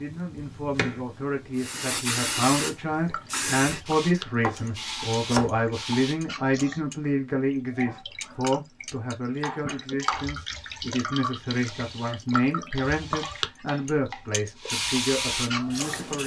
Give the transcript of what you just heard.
did not inform the authorities that he had found a child, and for this reason, although I was living, I did not legally exist, for to have a legal existence, it is necessary that one's name, parentage, and birthplace should figure upon a municipal